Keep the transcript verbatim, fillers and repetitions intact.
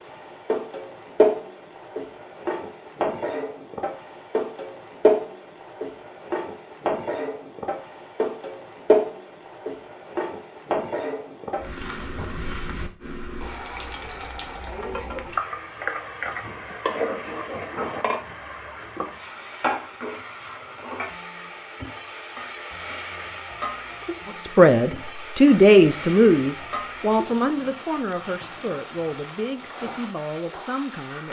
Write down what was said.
Spread, too dazed to move, while from under the corner of her skirt rolled a big sticky ball of some kind